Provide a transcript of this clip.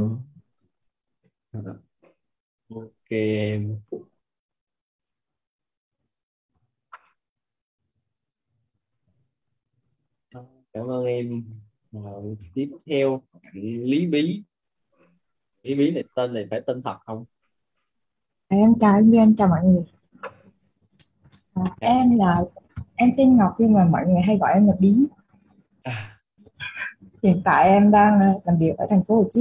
Oke. Cảm ơn em. Tiếp theo Lý Bí. Lý Bí này tên này phải tên thật không? Em chào anh Duy, chào mọi người. Em tên Ngọc nhưng mà mọi người hay gọi em là Bí. Hiện tại em đang làm việc ở thành phố Hồ Chí Minh.